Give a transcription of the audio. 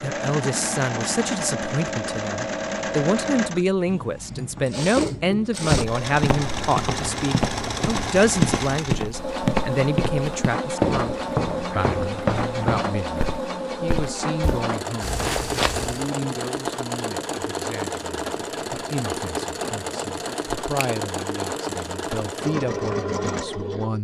Their eldest son was such a disappointment to them. They wanted him to be a linguist and spent no end of money on having him taught to speak dozens of languages, and then he became a Trappist monk. About midnight, he was seen going home, eluding those who knew it with exaggerated, inoffensive courtesy, proprietary laxity, and fell feet upward against one